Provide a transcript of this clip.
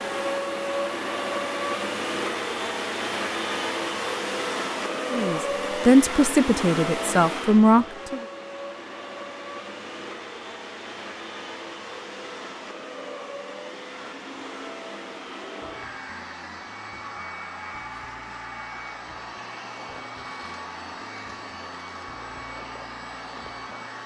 Thence precipitated itself from rock to rock.